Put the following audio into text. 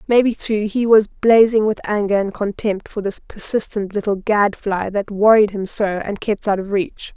Maybe too, he was blazing with anger and contempt for this persistent little gadfly that worried him so and kept out of reach.